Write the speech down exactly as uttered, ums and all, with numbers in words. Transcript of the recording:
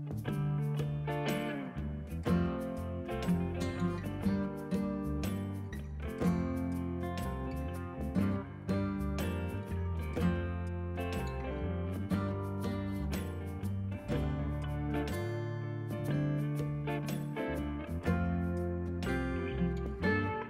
(no speech)